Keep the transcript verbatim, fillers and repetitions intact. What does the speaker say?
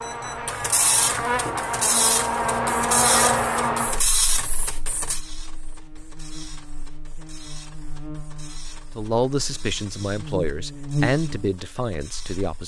To lull the suspicions of my employers, and to bid defiance to the opposition.